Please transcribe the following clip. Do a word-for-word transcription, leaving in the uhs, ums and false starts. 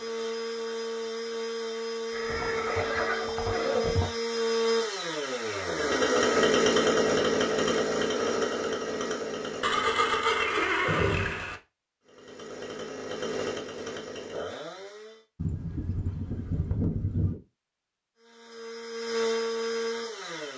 (no speech)